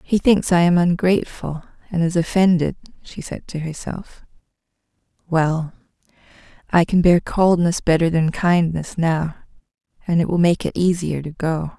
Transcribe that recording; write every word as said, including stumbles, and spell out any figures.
"He thinks I am ungrateful and is offended," she said to herself. "Well, I can bear coldness better than kindness now, and it will make it easier to go."